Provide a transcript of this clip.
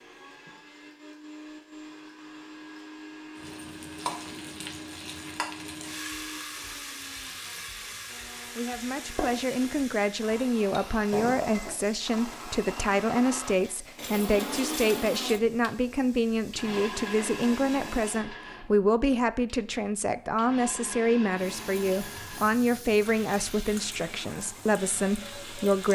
We have much pleasure in congratulating you upon your accession to the title and estates, and beg to state that should it not be convenient to you to visit England at present, we will be happy to transact all necessary matters for you, on your favoring us with instructions. Levison, your